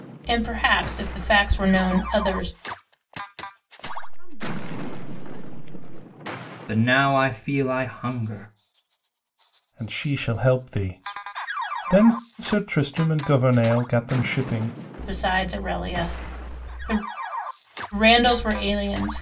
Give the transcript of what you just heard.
And perhaps, if the facts were known, others... But now I feel I hunger. And she shall help thee. Then Sir Tristram and Gouvernail got them shipping. Besides Aurelia. The Randalls were aliens.